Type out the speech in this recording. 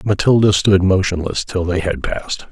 Matilda stood motionless till they had passed.